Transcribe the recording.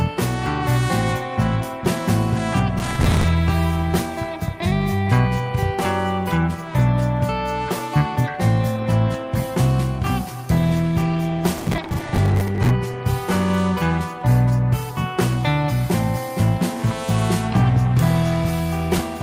(no speech)